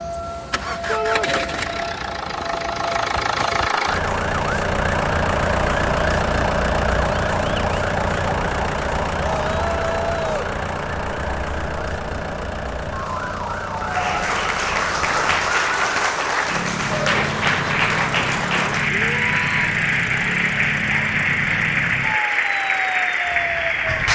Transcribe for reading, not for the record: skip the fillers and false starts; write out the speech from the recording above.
(no speech)